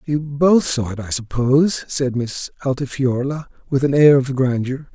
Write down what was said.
"You both saw it, I suppose," said Miss Altifiorla, with an air of grandeur.